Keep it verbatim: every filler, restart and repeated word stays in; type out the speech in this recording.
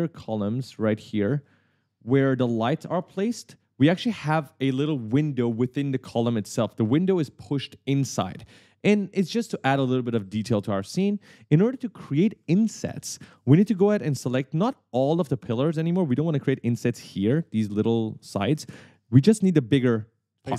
columns right here where the lights are placed, we actually have a little window within the column itself. The window is pushed inside. And it's just to add a little bit of detail to our scene. In order to create insets, we need to go ahead and select not all of the pillars anymore. We don't want to create insets here, these little sides. We just need a bigger part.